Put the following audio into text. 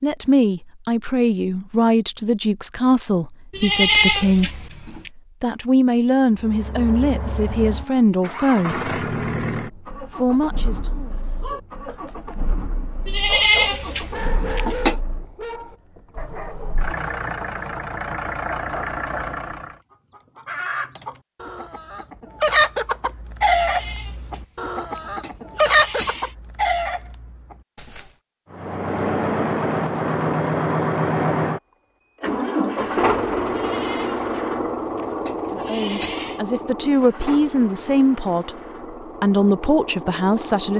"Let me, I pray you, ride to the Duke's castle," he said to the King, "that we may learn from his own lips if he is friend or foe. For much is told." As if the two were peas in the same pod, and on the porch of the house sat a